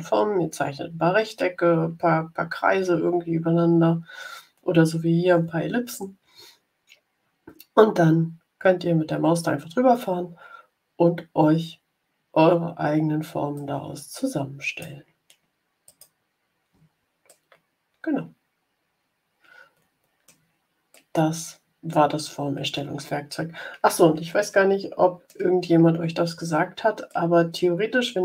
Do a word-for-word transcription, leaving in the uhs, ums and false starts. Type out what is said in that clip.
Formen. Ihr zeichnet ein paar Rechtecke, ein paar, paar Kreise irgendwie übereinander oder so wie hier ein paar Ellipsen. Und dann könnt ihr mit der Maus da einfach drüber fahren und euch eure eigenen Formen daraus zusammenstellen. Genau. Das war das Formerstellungswerkzeug. Achso, und ich weiß gar nicht, ob irgendjemand euch das gesagt hat, aber theoretisch, wenn